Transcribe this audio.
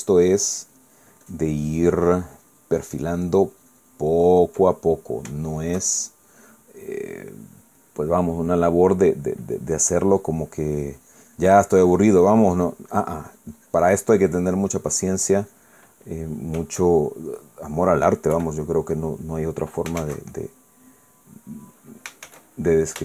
Esto es de ir perfilando poco a poco, no es, pues vamos, una labor de hacerlo como que ya estoy aburrido, vamos, no. Para esto hay que tener mucha paciencia, mucho amor al arte, vamos, yo creo que no hay otra forma de describir.